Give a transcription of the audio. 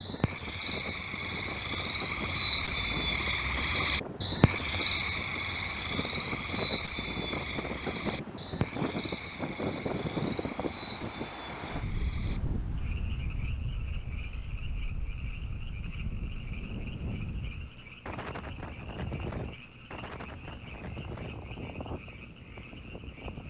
(no speech)